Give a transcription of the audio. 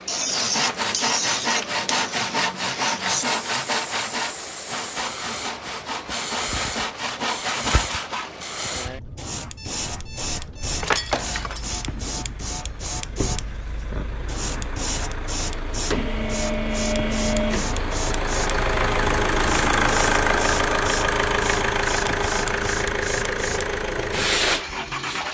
Right.